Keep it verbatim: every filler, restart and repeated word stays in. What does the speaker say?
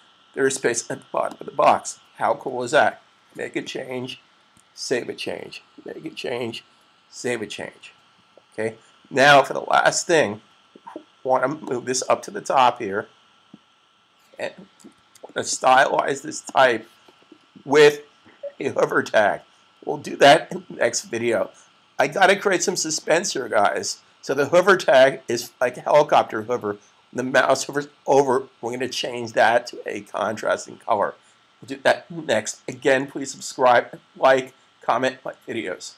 there is space at the bottom of the box. How cool is that? Make a change, save a change. Make a change, save a change. Okay. Now for the last thing, I want to move this up to the top here and want to stylize this type with a hover tag. We'll do that in the next video. I got to create some suspense here, guys. So the hover tag is like a helicopter hover. The mouse hovers over. We're going to change that to a contrasting color. We'll do that next. Again, please subscribe, like, comment my videos.